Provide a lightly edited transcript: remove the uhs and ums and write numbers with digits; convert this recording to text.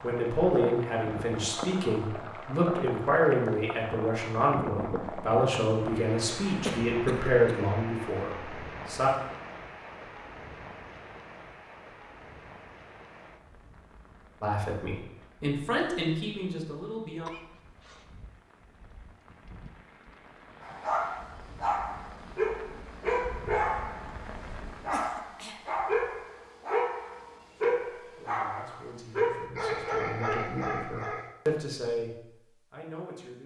When Napoleon, having finished speaking, looked inquiringly at the Russian envoy, Balashov began a speech he had prepared long before. Laugh at me. In front and keeping just a little beyond. To say, I know what you're doing.